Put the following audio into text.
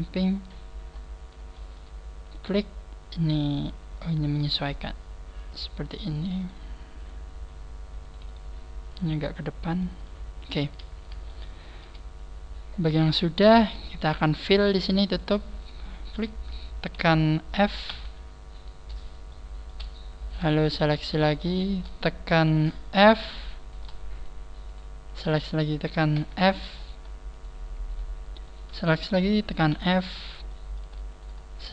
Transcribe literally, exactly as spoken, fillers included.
samping, klik ini. Oh, ini menyesuaikan seperti ini. Ini agak ke depan. Oke. Okay. Bagi yang sudah, kita akan fill di sini, tutup, klik, tekan F, lalu seleksi lagi, tekan F, seleksi lagi, tekan F, seleksi lagi, tekan F,